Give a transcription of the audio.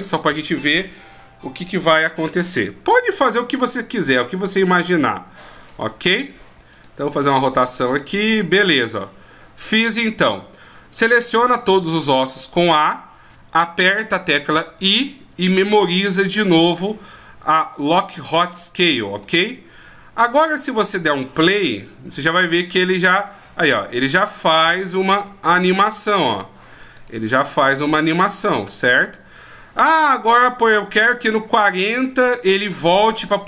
só para a gente ver o que vai acontecer. Pode fazer o que você quiser, o que você imaginar, ok? Então vou fazer uma rotação aqui, beleza. Ó. Fiz então. Seleciona todos os ossos com A, aperta a tecla I e memoriza de novo a Lock-Hot Scale, ok? Agora se você der um play, você já vai ver que ele já, aí, ó, ele já faz uma animação, ó. Ele já faz uma animação, certo? Ah, agora pô, eu quero que no 40 ele volte para